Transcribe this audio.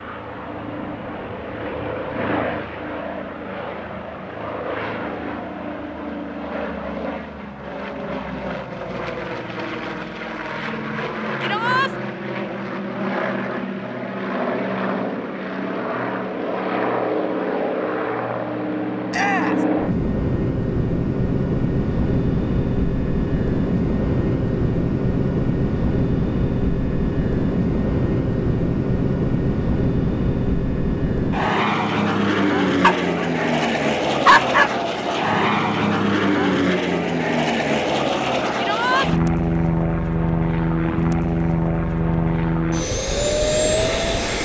(no speech)